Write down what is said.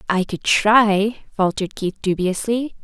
I could try, faltered Keith dubiously.